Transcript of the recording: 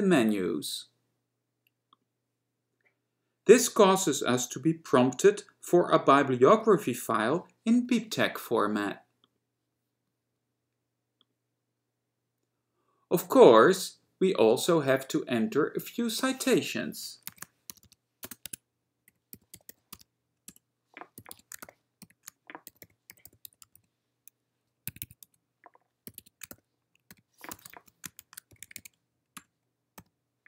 menus. This causes us to be prompted for a bibliography file in BibTeX format. Of course, we also have to enter a few citations.